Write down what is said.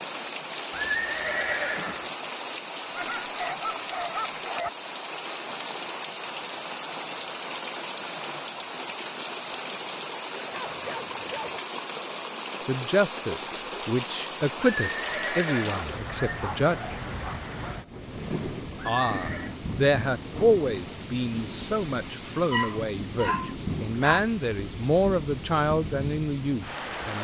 The justice which acquitteth everyone except the judge. There hath always been so much flown away virtue. In man there is more of the child than in the youth,